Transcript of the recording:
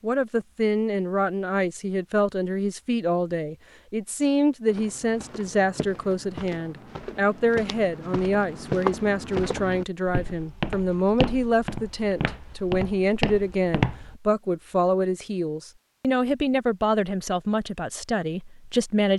What of the thin and rotten ice he had felt under his feet all day? It seemed that he sensed disaster close at hand, out there ahead on the ice where his master was trying to drive him. From the moment he left the tent to when he entered it again, Buck would follow at his heels. You know, Hippy never bothered himself much about study, just managed